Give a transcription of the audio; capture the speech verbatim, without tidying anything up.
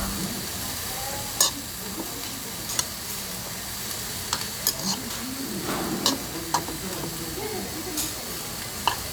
(no speech)